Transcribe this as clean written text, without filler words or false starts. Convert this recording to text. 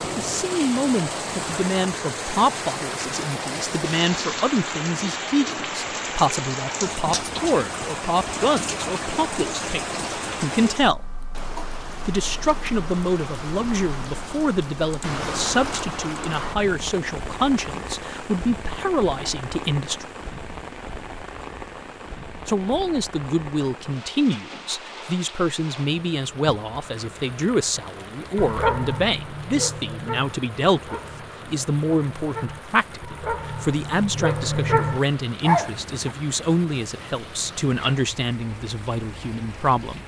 The same moment that the demand for pop bottles is increased, the demand for other things is decreased. Possibly that for popcorn, or pop guns, or populist paint. Who can tell? The destruction of the motive of luxury before the development of a substitute in a higher social conscience would be paralyzing to industry. So long as the goodwill continues, these persons may be as well off as if they drew a salary or owned a bank. This theme, now to be dealt with, is the more important practically, for the abstract discussion of rent and interest is of use only as it helps to an understanding of this vital human problem.